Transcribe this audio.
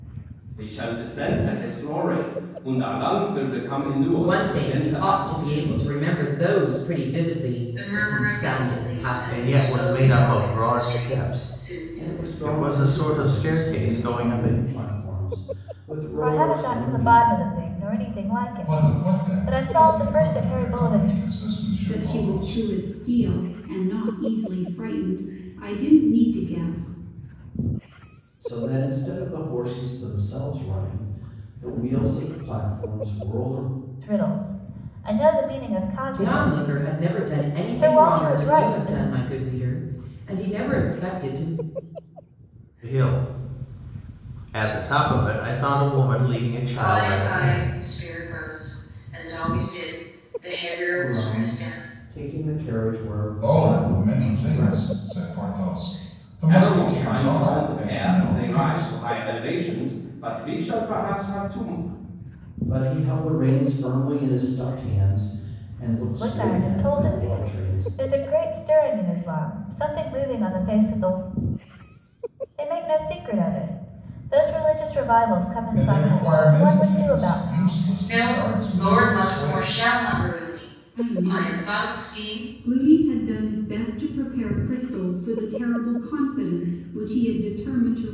They shall descend at his glory. One day you ought to be able to remember those pretty vividly, confounded happy. And yet was made up of broad steps. It was a sort of staircase going up in platforms. For I haven't got to the bottom of the thing, nor anything like it. But I solved the first of Harry Bullivant's. But he was true as steel, and not easily frightened. I didn't need to guess. So then, instead of the horses themselves running, the wheels of the platforms whirled. Riddles. I know the meaning of cosmos. The onlooker had never done anything wrong than you have done, my good reader, and he never expected to. The hill. At the top of it, I found a woman leading a child by the hand. The spirit rose, as it always did. The heavier was on his down. Taking the carriage where. Oh, many things, said Porthos. Everyone finds all the air as they rise to high elevations, but we shall perhaps have two more. But he held the reins firmly in his stuffed hands and looked straight at has told us. There's a great stirring in Islam, something moving on the face of the. They make no secret of it. Those religious revivals come in cycles. What would you do about them? Phil, Lord Luxmore shall not ruin me. I have thought of a scheme. Moody had done his best to prepare Crystal for the terrible confidence which he had determined to